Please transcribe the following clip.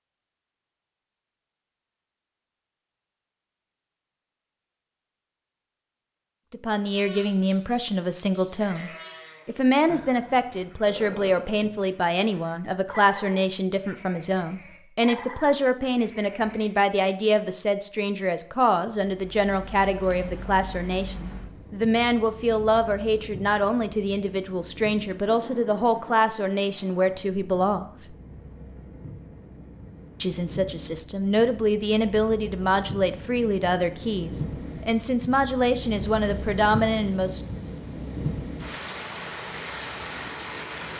Upon the ear giving the impression of a single tone. If a man has been affected pleasurably or painfully by anyone of a class or nation different from his own, and if the pleasure or pain has been accompanied by the idea of the said stranger as cause under the general category of the class or nation, the man will feel love or hatred not only to the individual stranger, but also to the whole class or nation whereto he belongs. Which is in such a system, notably the inability to modulate freely to other keys. And since modulation is one of the predominant and most